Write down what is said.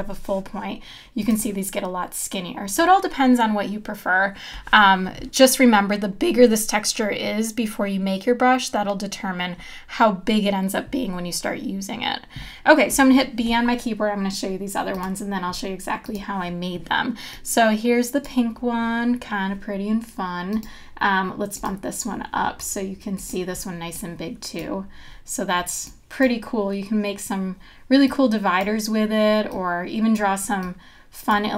of a full point, you can see these get a lot skinnier. So it all depends on what you prefer. Just remember, the bigger this texture is before you make your brush, that'll determine how big it ends up being when you start using it. Okay, so I'm gonna hit B on my keyboard. I'm gonna show you these other ones and then I'll show you exactly how I made them. So here's the pink one, kind of pretty and fun. Let's bump this one up so you can see this one nice and big too. So that's pretty cool. You can make some really cool dividers with it, or even draw some fun